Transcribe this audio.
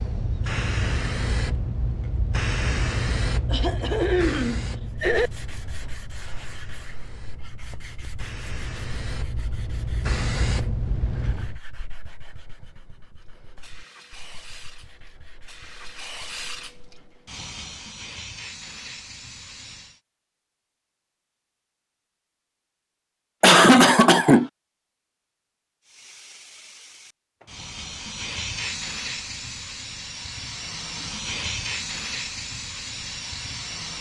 (no speech)